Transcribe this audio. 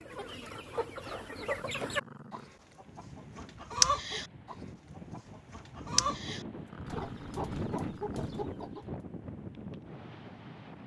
(no speech)